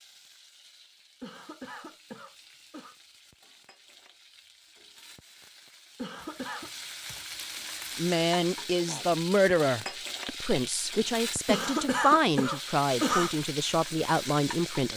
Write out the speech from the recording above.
Man is the murderer. Prints, which I expected to find, he cried, pointing to the sharply outlined imprint